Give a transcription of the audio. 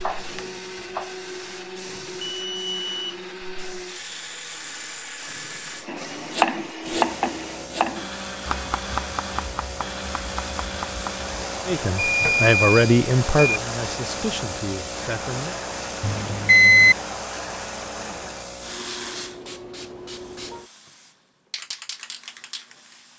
Nathan, I have already imparted my suspicion to you, is that the